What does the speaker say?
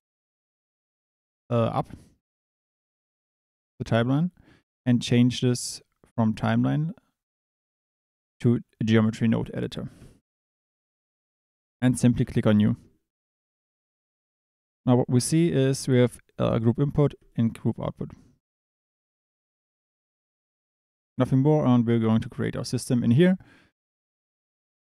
up the timeline and change this from timeline to geometry node editor. And simply click on new. Now what we see is we have group input and group output. Nothing more, and we're going to create our system in here.